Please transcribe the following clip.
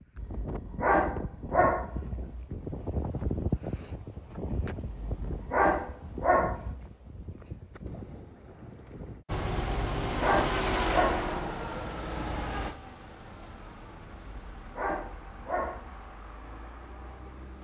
(no speech)